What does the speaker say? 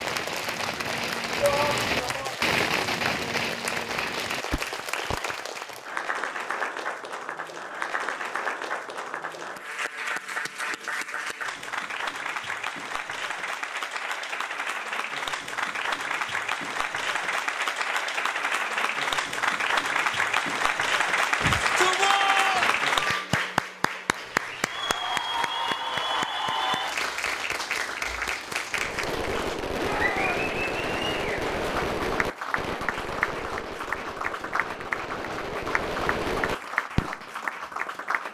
(no speech)